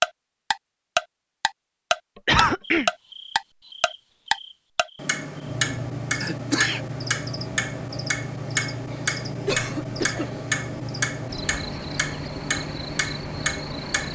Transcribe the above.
(no speech)